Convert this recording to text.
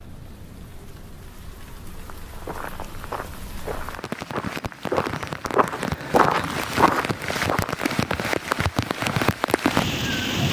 (no speech)